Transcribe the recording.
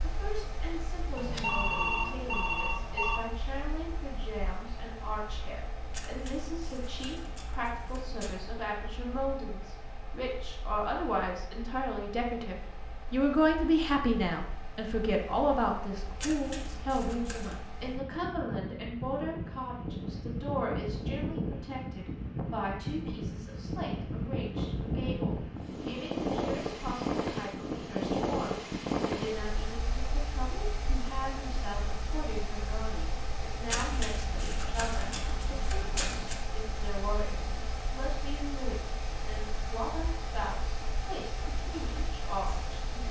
The first and simplest mode of obtaining this is by channeling her jams and arch hair, and this is the cheap, practical service of aperture moldings, which are otherwise entirely decorative. You are going to be happy now, and forget all about this cool, healthy woman. In the Cumberland and border cottages, the door is generally protected by 2 pieces of slate arranged in a gable, giving the purest possible type of first form. In an innocent trouble, who had herself accorded her guardian, now nicely governed the princess, if there were a lesbian mood, and woman spouse placed between each arch.